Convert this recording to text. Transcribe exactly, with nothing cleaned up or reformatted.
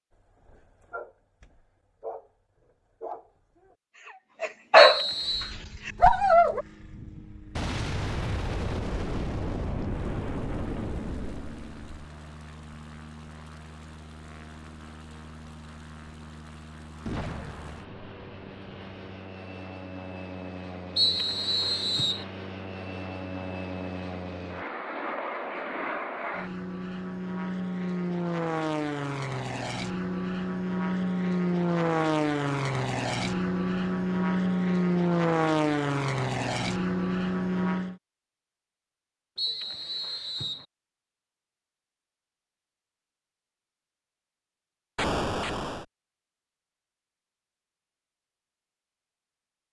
(no speech)